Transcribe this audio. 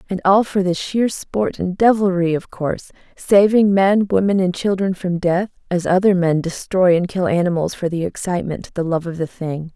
And all for the sheer sport and devilry, of course, saving men, women, and children from death, as other men destroy and kill animals for the excitement, the love of the thing.